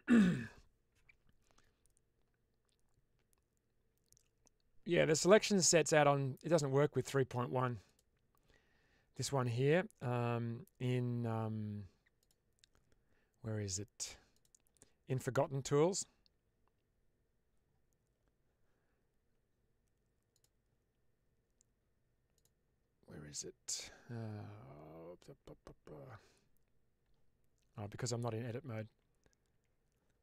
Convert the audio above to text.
Yeah, the selection set's out on, it doesn't work with 3.1. This one here, where is it? In Forgotten Tools. Where is it? Oh, because I'm not in edit mode.